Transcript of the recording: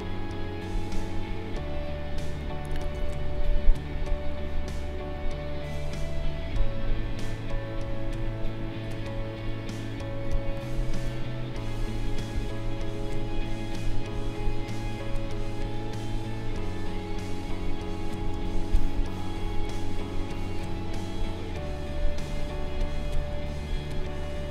(no speech)